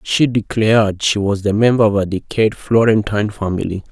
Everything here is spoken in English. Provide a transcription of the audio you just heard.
She declared she was the member of a decayed Florentine family.